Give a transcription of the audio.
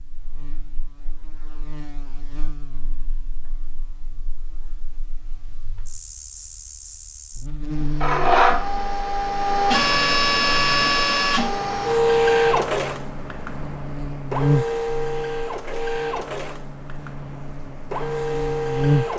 (no speech)